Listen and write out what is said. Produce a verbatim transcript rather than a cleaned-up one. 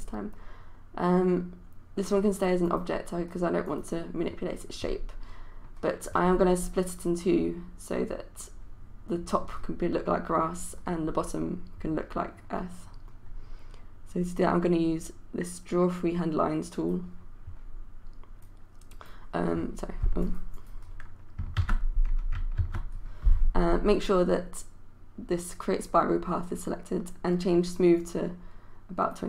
time. Um, this one can stay as an object because I don't want to manipulate its shape, but I am going to split it in two so that the top can be, look like grass and the bottom can look like earth. So to do that, I'm going to use this Draw Freehand Lines tool. Um, sorry. Oh. Uh, make sure that this Create Spiral path is selected and change Smooth to about twenty.